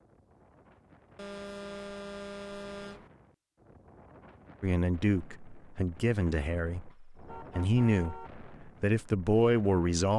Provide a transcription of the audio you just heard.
and Duke had given to Harry, and he knew that if the boy were resolved